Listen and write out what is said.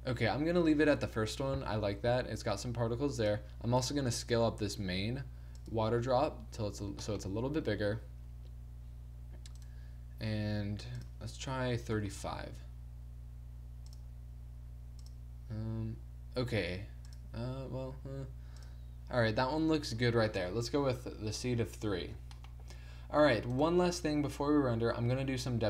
Okay, I'm going to leave it at the first one. I like that. It's got some particles there. I'm also going to scale up this main water drop so it's a little bit bigger. And let's try 35. Okay. Alright, that one looks good right there. Let's go with the seed of 3. Alright, one last thing before we render. I'm going to do some